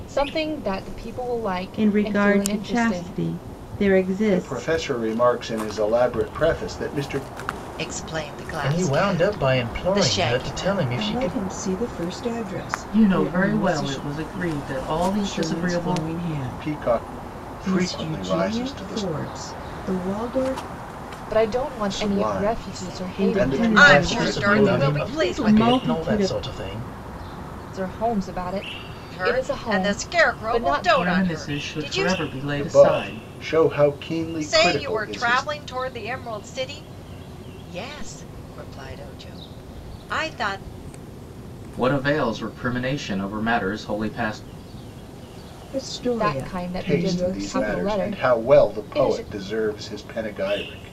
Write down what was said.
Something that the people will like. In regard to chastity, there exists. The professor remarks in his elaborate preface that Mr. explained the glass. And he wound up by imploring her to tell him if she could. Let him see the first address. You know very well it was agreed that all these disagreeable Peacock frequently rises to the Forbes, the Waldorf. But I don't want any refugees or haters. I'm sure Dorothy will be pleased with it. All that sort of thing. There are homes about it. It is a home, and the scarecrow will dote on her. Did you forever be laid aside. Show how keenly say you were traveling toward the Emerald City? Yes, replied Ojo. I thought. What avails recrimination over matters wholly past? That kind that begins with capital letter. And how well the poet deserves his panegyric.